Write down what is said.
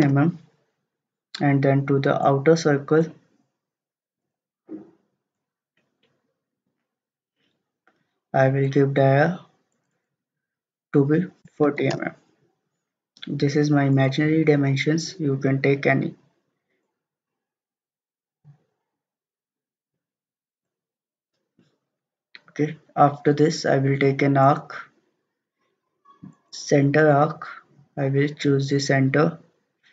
mm, and then to the outer circle I will give dia to be 40 mm. This is my imaginary dimensions. You can take any. Okay, after this I will take an arc, center arc. I will choose the center